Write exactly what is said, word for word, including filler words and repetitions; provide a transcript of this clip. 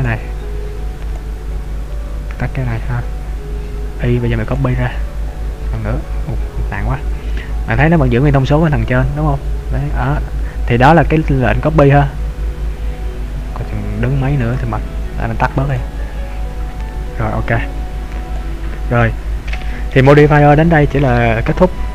này, tắt cái này ha. Y bây giờ mày copy ra lần nữa, tàn quá. Bạn thấy nó vẫn giữ nguyên thông số ở thằng trên đúng không? Đấy, đó. Thì đó là cái lệnh copy ha. Còn đứng mấy nữa thì mình à, mình tắt bớt đi. Rồi ok. Rồi thì modifier đến đây chỉ là kết thúc